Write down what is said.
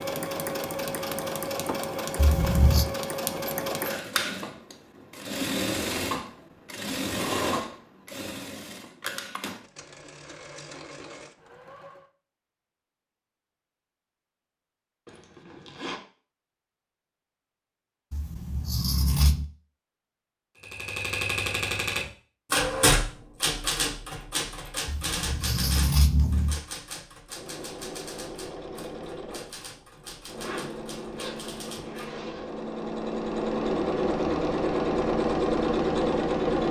(no speech)